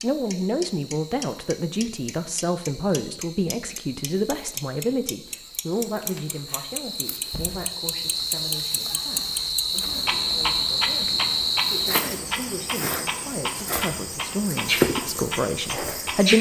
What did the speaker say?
No one who knows me will doubt that the duty thus self-imposed will be executed to the best of my ability, with all that rigid impartiality, all that cautious examination of the facts, which has distinguished him as a quiet but perfect historian. This corporation had been